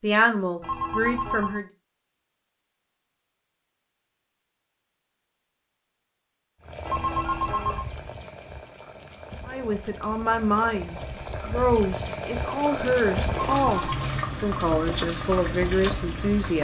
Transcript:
The animal, freed from her with it on my mind. Rose, it's all hers, all. From college and full of vigorous enthusiasm.